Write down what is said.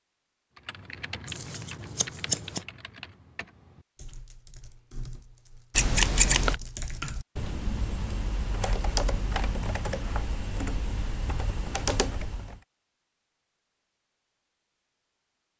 (no speech)